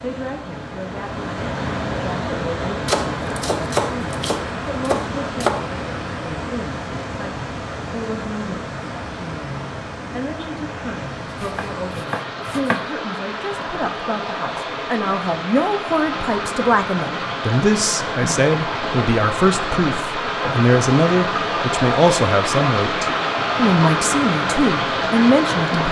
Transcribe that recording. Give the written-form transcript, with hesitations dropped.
They drag him to a rapid but most people there was no need. And then she took turns looking over. The curtains I just put up throughout the house, and I'll have no horrid pipes to blacken them. Then this, I said, will be our first proof, and there is another which may also have some weight. You might see me too, and mention it to